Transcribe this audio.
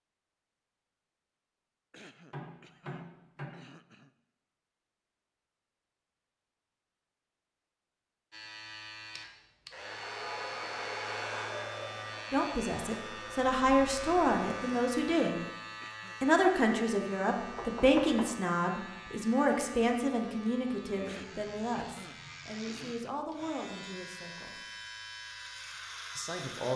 Don't possess it set a higher store on it than those who do. In other countries of Europe, the banking snob is more expansive and communicative than with us, and receives all the world into his circle. The sight of all